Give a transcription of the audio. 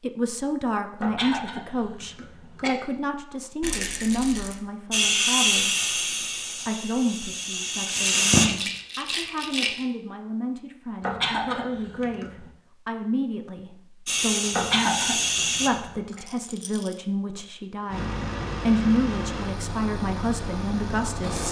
It was so dark when I entered the coach that I could not distinguish the number of my fellow travelers. I could only perceive that they were many. After having attended my lamented friend to her early grave, I immediately, left the detested village in which she died, and near which had expired my husband and Augustus.